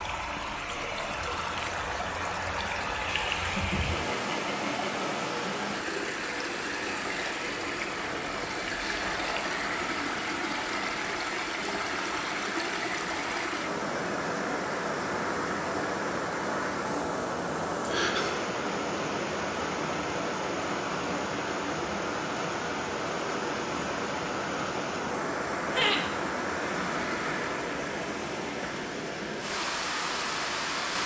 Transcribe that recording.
(no speech)